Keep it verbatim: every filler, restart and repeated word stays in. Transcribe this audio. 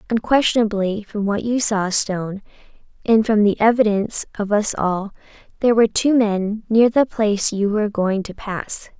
Unquestionably, from what you saw, Stone, and from the evidence of us all, there were two men near the place you were going to pass.